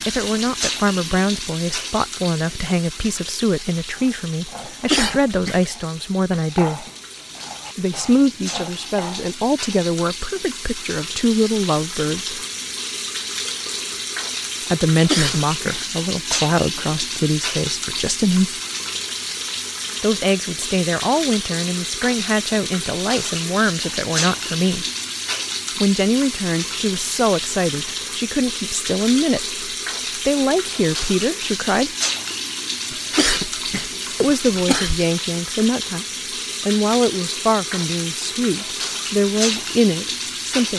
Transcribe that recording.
If it were not that Farmer Brown's boy is thoughtful enough to hang a piece of suet in a tree for me, I should dread those ice storms more than I do. They smoothed each other's feathers and altogether were a perfect picture of two little lovebirds. At the mention of Mocker, a little cloud crossed Kitty's face for just an instant. Those eggs would stay there all winter and in the spring hatch out into lice and worms if it were not for me. When Jenny returned, she was so excited she couldn't keep still a minute. "They like here, Peter," she cried. It was the voice of Yank Yank the Nuthatch, and while it was far from being sweet, there was in it something